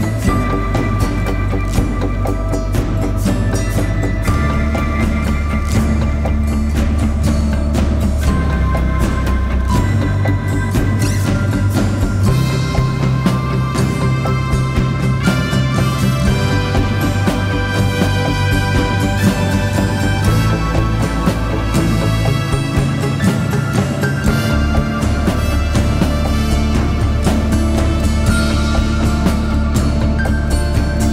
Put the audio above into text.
(no speech)